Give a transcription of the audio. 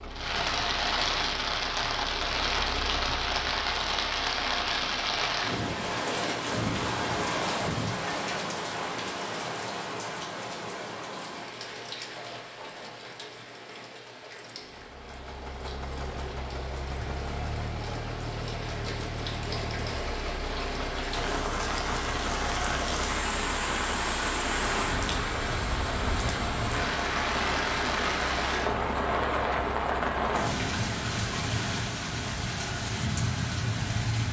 (no speech)